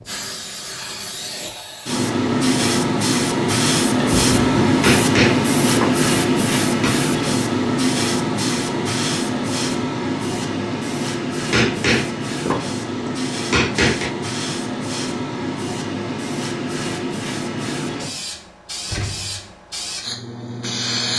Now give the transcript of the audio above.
(no speech)